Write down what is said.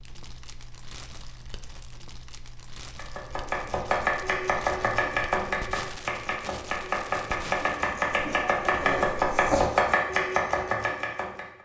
(no speech)